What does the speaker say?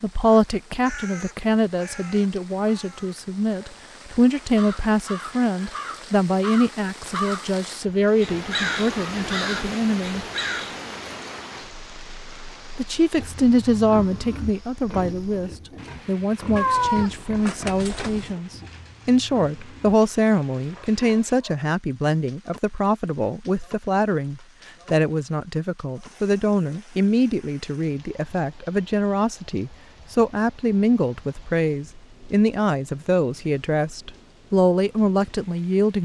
The politic captain of the Canadas had deemed it wiser to submit, to entertain a passive friend, than by any acts of ill-judged severity to convert him into an open enemy. The chief extended his arm and taking the other by the wrist, they once more exchanged friendly salutations. In short, the whole ceremony contained such a happy blending of the profitable with the flattering, that it was not difficult for the donor immediately to read the effect of a generosity so aptly mingled with praise in the eyes of those he addressed. Slowly and reluctantly yielding